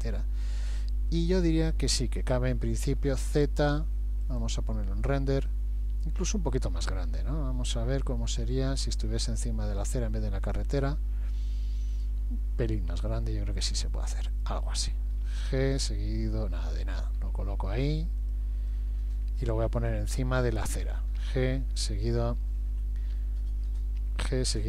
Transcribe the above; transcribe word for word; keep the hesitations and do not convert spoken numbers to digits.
etcétera. Y yo diría que sí, que cabe en principio Z, vamos a ponerlo en render, incluso un poquito más grande, ¿no? Vamos a ver cómo sería si estuviese encima de la acera en vez de la carretera. Un pelín más grande, yo creo que sí se puede hacer, algo así. G seguido, nada de nada, lo coloco ahí y lo voy a poner encima de la acera. G seguido, G seguido.